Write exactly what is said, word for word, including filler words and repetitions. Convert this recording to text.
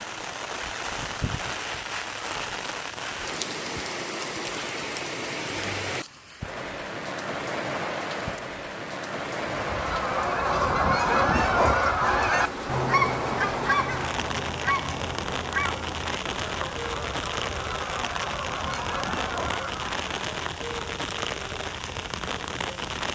(no speech)